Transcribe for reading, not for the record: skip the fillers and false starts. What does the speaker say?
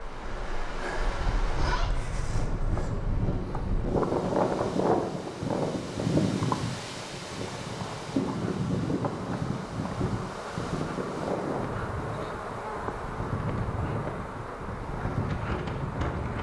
(no speech)